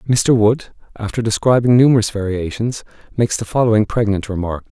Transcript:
Mr. Wood, after describing numerous variations, makes the following pregnant remark.